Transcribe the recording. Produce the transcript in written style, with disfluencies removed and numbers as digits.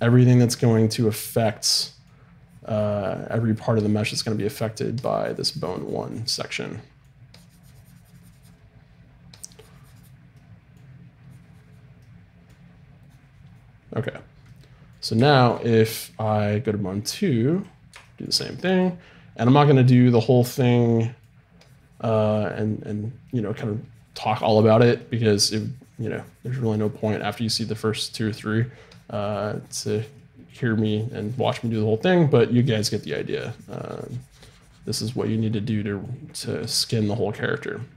everything that's going to affect every part of the mesh is going to be affected by this bone 1 section. Okay, so now if I go to bone 2, do the same thing, and I'm not going to do the whole thing and you know, kind of talk all about it, because it, you know, there's really no point after you see the first 2 or 3 to hear me and watch me do the whole thing, but you guys get the idea. This is what you need to do to skin the whole character.